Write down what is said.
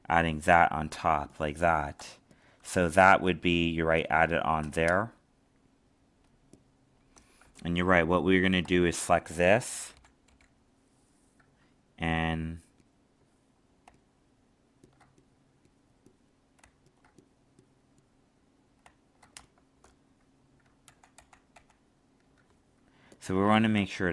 adding that on top like that. So that would be, you're right, add it on there. And you're right, what we're going to do is select this and so we want to make sure